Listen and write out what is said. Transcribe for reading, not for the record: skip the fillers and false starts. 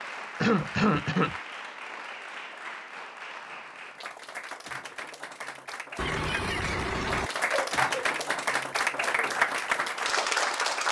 (no speech)